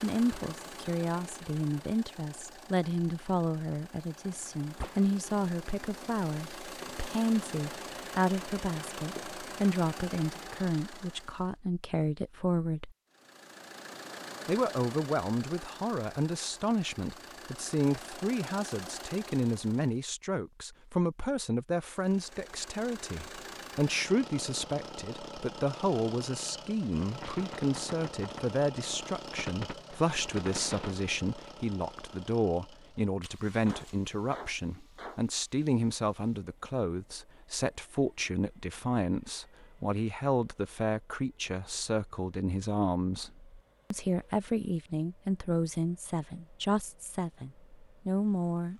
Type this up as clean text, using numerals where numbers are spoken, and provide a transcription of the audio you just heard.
An impulse of curiosity and of interest led him to follow her at a distance, and he saw her pick a flower, a pansy, out of her basket and drop it into the current, which caught and carried it forward. They were overwhelmed with horror and astonishment at seeing 3 hazards taken in as many strokes from a person of their friend's dexterity, and shrewdly suspected that the whole was a scheme preconcerted for their destruction. Flushed with this supposition, he locked the door in order to prevent interruption, and stealing himself under the clothes, set fortune at defiance, while he held the fair creature circled in his arms. He comes here every evening and throws in 7, just 7, no more